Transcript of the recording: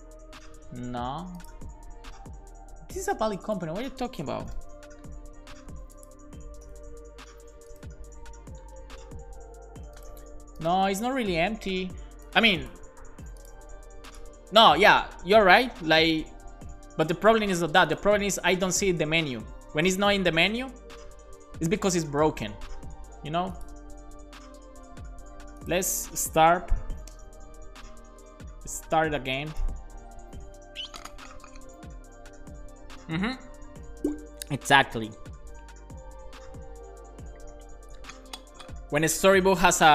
No. This is a Bali company. What are you talking about? No, it's not really empty. I mean, no, yeah, you're right. Like, but the problem is not that. The problem is I don't see it in the menu. When it's not in the menu, it's because it's broken. You know. Let's start again. Exactly. When a storybook has a